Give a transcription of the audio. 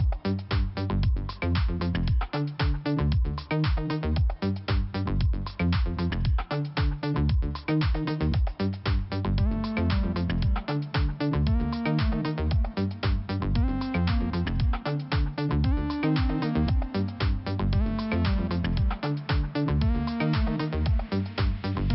(no speech)